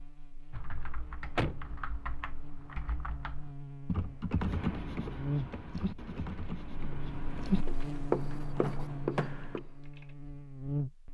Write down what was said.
(no speech)